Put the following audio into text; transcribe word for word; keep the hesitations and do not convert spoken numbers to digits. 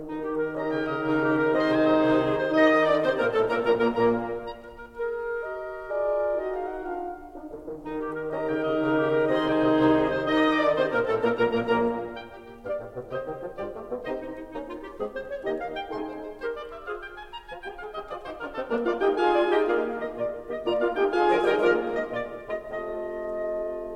(no speech)